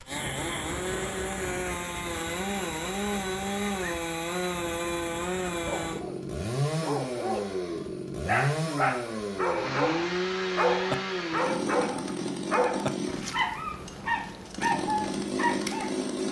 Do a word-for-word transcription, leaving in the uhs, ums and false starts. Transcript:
(no speech)